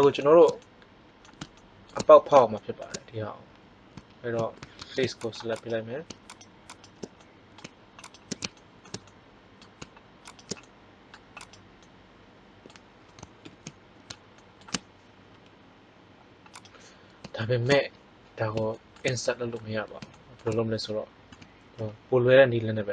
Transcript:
ကျွန်တော်တို့အပေါက်ဖောက်မှာဖြစ်ပါတယ်ဒီဟာအဲ့တော့ face ကို select ပြလိုက်မယ်ဒါပေမဲ့ဒါကို insert လုပ်လို့မရပါဘူးဘယ်လိုလုပ်မလဲဆိုတော့ပိုလွယ်တဲ့နည်းလမ်းနဲ့ပဲ